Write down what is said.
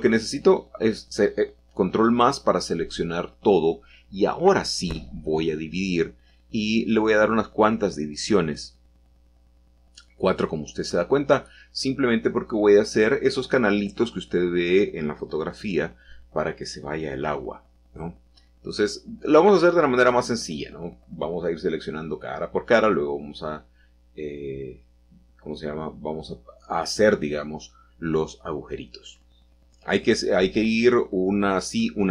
que necesito es control más para seleccionar todo. Y ahora sí voy a dividir. Y le voy a dar unas cuantas divisiones. 4, como usted se da cuenta. Simplemente porque voy a hacer esos canalitos que usted ve en la fotografía para que se vaya el agua, ¿no? Entonces, lo vamos a hacer de la manera más sencilla, ¿no? Vamos a ir seleccionando cara por cara. Luego vamos a... Vamos a hacer, digamos, los agujeritos. Hay que ir una sí, una